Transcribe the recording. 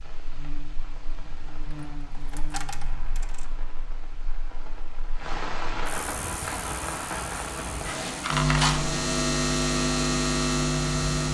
(no speech)